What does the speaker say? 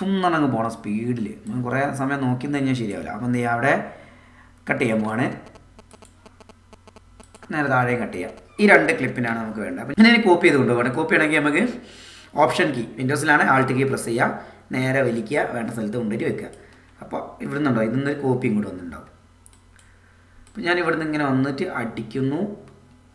തുന്നങ്ങ് പോകണം സ്പീഡിൽ. കുറേ സമയം നോക്കി കഴിഞ്ഞാൽ ശരിയാവില്ല. അപ്പോൾ എന്ത് ചെയ്യുക, അവിടെ കട്ട് ചെയ്യാൻ പോവാണ്. നേരെ താഴെ കട്ട് ചെയ്യാം. ഈ 2 ക്ലിപ്പിനാണ് നമുക്ക് വേണ്ടത്. അപ്പോൾ ഇങ്ങനെ കോപ്പി ചെയ്ത് കൊണ്ടുപോകണം. കോപ്പി ചെയ്യണമെങ്കിൽ നമുക്ക് option key, വിൻഡോസിലാണ് Alt key press ചെയ്യുക, നേരെ വലിക്കുക, വേണ്ട സ്ഥലത്ത് കൊണ്ടുപോയി വെക്കുക. അപ്പോൾ ഇവിടെ നിന്നുണ്ടാവും, ഇതിന്നൊരു കോപ്പി ഇങ്ങോട്ട് വന്നിട്ടുണ്ടാവും. അപ്പോൾ ഞാൻ ഇവിടെ നിന്ന് ഇങ്ങനെ വന്നിട്ട് അടിക്കുന്നു,